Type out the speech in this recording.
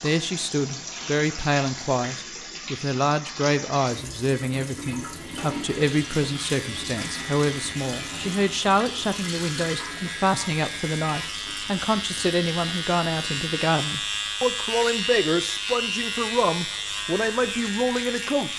There she stood, very pale and quiet, with her large grave eyes observing everything, up to every present circumstance, however small. She heard Charlotte shutting the windows and fastening up for the night, unconscious that anyone had gone out into the garden. What crawling beggars sponging for rum when I might be rolling in a coach?